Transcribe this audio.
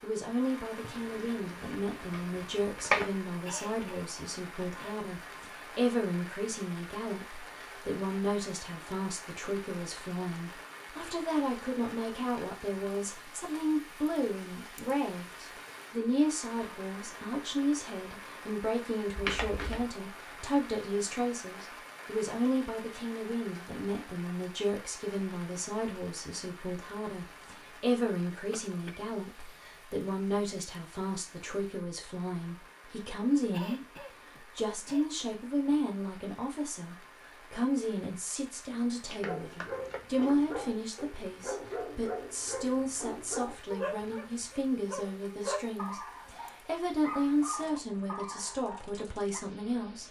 It was only by the king of wind that met them in the jerks given by the side horses who pulled harder, ever increasing their gallop, that one noticed how fast the troika was flying. After that I could not make out what there was, something blue and red. The near side horse, arching his head and breaking into a short canter, tugged at his traces. It was only by the king of wind that met them in the jerks given by the side horses who pulled harder, ever increasing their gallop, that one noticed how fast the troika was flying. He comes in, just in the shape of a man like an officer, comes in and sits down to table with him. Dimoy had finished the piece, but still sat softly running his fingers over the strings, evidently uncertain whether to stop or to play something else.